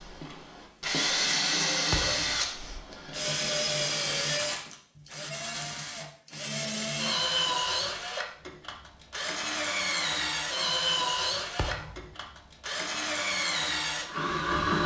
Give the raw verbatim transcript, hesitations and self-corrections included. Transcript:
(no speech)